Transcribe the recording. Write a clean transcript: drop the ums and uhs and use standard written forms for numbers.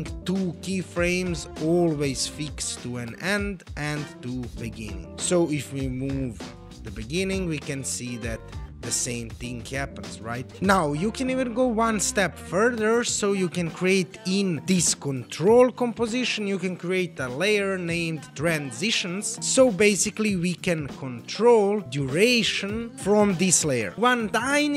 2 keyframes always fix to an end and to beginning. So if we move the beginning, we can see that the same thing happens, right? Now you can even go one step further, so you can create in this control composition, you can create a layer named transitions. So basically we can control duration from this layer. One tiny